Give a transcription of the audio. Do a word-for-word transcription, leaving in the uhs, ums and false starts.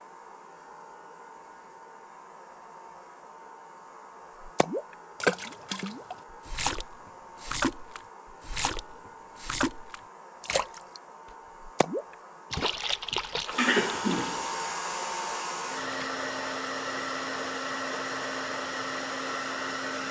(no speech)